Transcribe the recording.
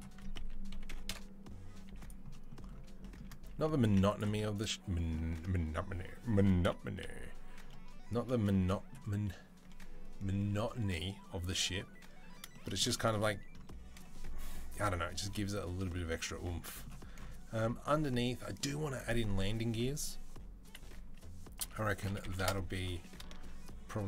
Not the monotony of the monotony of the ship, but it's just kind of like, I don't know, it just gives it a little bit of extra oomph. Underneath, I do want to add in landing gears. I reckon that'll be probably